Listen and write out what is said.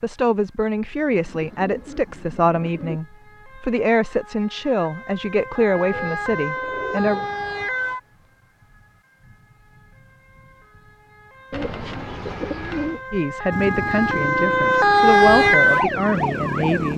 The stove is burning furiously at its sticks this autumn evening, for the air sits in chill as you get clear away from the city, and peace had made the country indifferent to the welfare of the army and navy.